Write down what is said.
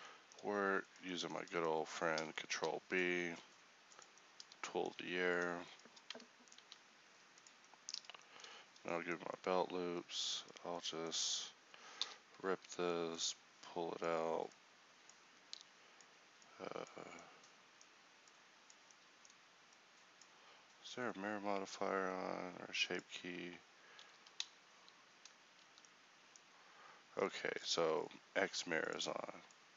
or using my good old friend Control B, tool of the year. Now I'll give my belt loops. I'll just rip this, pull it out. Is there a mirror modifier on, or a shape key? Okay, so X mirror is on.